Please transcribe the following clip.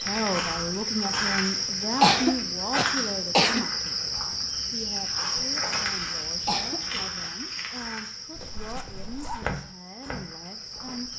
tell by looking at him that he was related to Matthew. He had 8 embroidered for them and put straw in his head and legs and